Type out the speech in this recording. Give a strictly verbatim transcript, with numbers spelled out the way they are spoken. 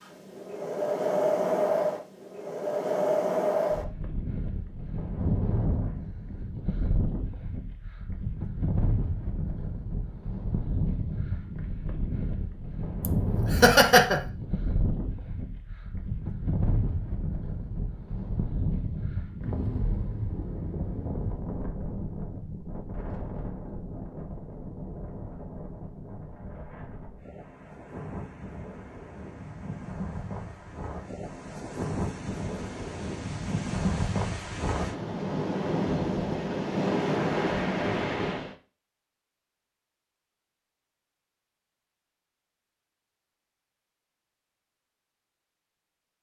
(no speech)